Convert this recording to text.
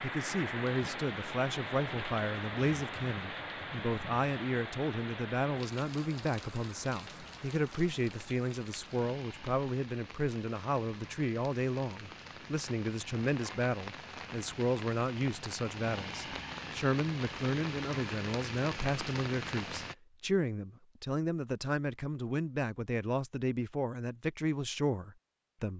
He could see from where he stood the flash of rifle fire and the blaze of cannon, and both eye and ear told him that the battle was not moving back upon the South. He could appreciate the feelings of the squirrel, which probably had been imprisoned in a hollow of the tree all day long, listening to this tremendous battle, and squirrels were not used to such battles. Sherman, McClernand, and other generals now passed among their troops, cheering them, telling them that the time had come to win back what they had lost the day before and that victory was sure.